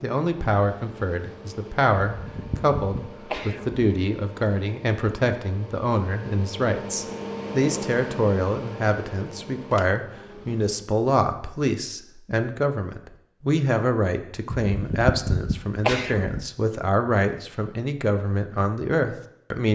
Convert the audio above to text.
The only power conferred is the power coupled with the duty of guarding and protecting the owner in his rights. These territorial inhabitants require municipal law, police, and government. We have a right to claim abstinence from interference with our rights from any government on the earth.